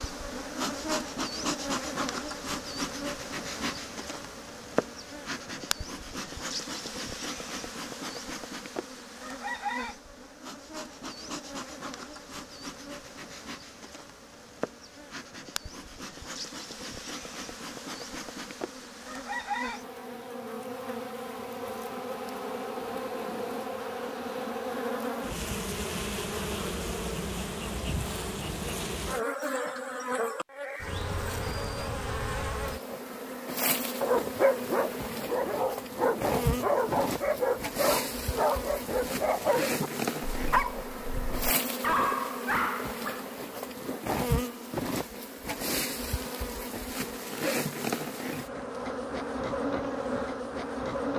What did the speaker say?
(no speech)